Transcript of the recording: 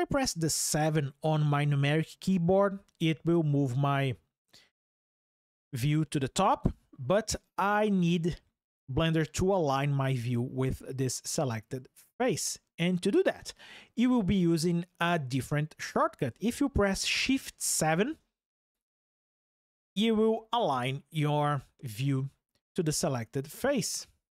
I press the 7 on my numeric keyboard, it will move my view to the top, but I need Blender to align my view with this selected face. And to do that, you will be using a different shortcut. If you press Shift 7, you will align your view to the selected face.